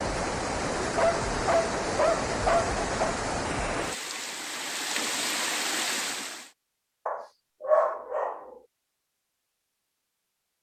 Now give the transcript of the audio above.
(no speech)